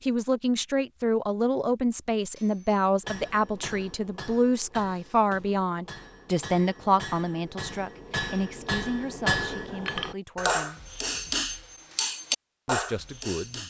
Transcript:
He was looking straight through a little open space in the boughs of the apple tree to the blue sky far beyond. Just then the clock on the mantel struck, and excusing herself, she came quickly toward them. It was just a good,